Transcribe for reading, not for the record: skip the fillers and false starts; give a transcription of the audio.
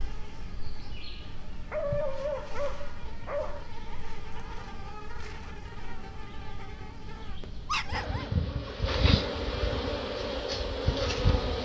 (no speech)